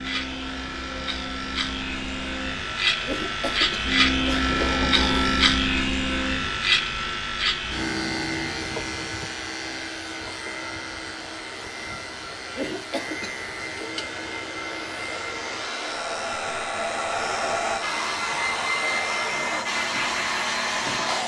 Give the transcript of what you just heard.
(no speech)